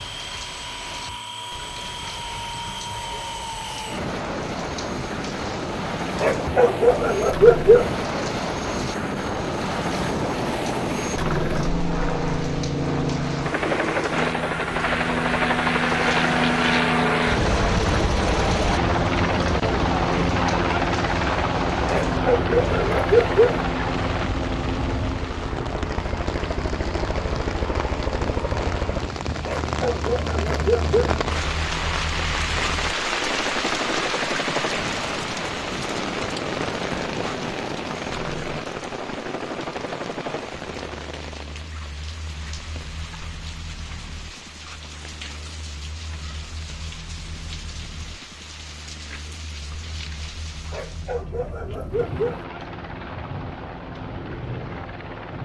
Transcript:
(no speech)